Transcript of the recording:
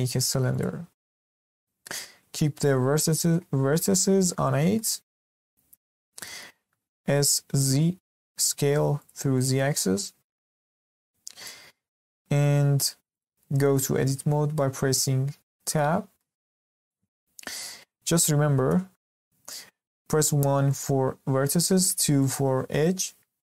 each cylinder. Keep the vertices on 8. SZ scale through z-axis. And go to edit mode by pressing tab. Just remember, press 1 for vertices, 2 for edge,